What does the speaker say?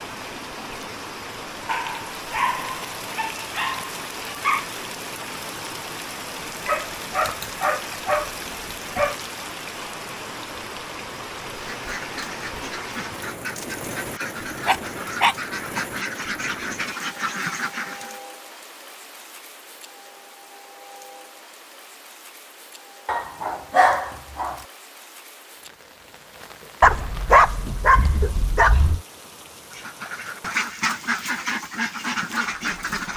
(no speech)